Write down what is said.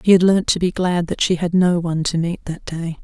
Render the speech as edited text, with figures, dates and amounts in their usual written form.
He had learnt to be glad that she had no one to meet that day.